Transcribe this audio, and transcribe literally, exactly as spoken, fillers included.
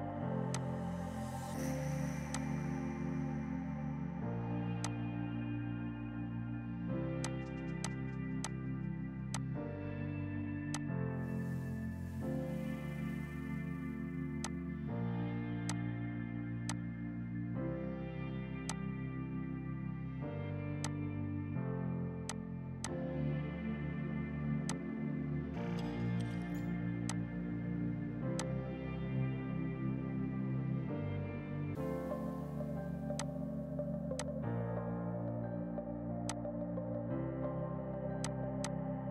(no speech)